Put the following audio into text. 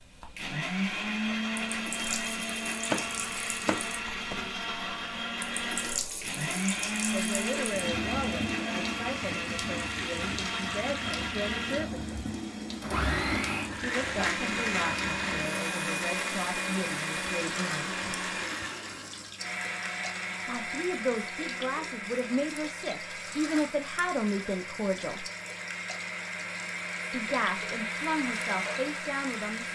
Three of those big glasses would have made her sick, even if it had only been cordial. She gasped and flung herself face downward on the